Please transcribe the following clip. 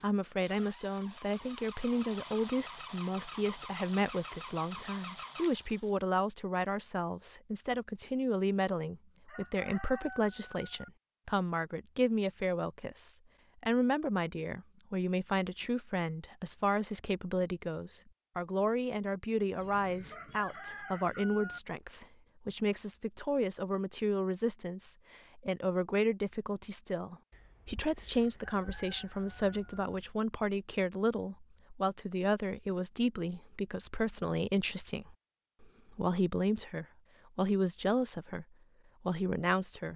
I'm afraid I must own that I think your opinions are the oldest and mustiest I have met with this long time. We wish people would allow us to write ourselves, instead of continually meddling with their imperfect legislation. Come, Margaret, give me a farewell kiss. And remember, my dear, where you may find a true friend, as far as his capability goes, our glory and our beauty arise out of our inward strength, which makes us victorious over material resistance and over greater difficulty still. He tried to change the conversation from a subject about which one party cared little, while to the other it was deeply, because personally, interesting. While he blamed her, while he was jealous of her, while he renounced her,